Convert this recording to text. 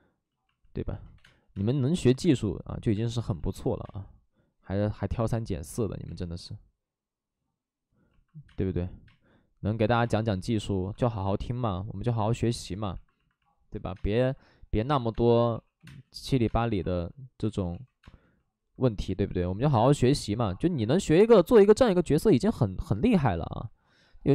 对吧？你们能学技术啊，就已经是很不错了啊，还挑3拣4的，你们真的是，对不对？能给大家讲讲技术，就好好听嘛，我们就好好学习嘛，对吧？别那么多七里八里的这种问题，对不对？我们就好好学习嘛，就你能学一个做一个这样一个角色已经很厉害了啊。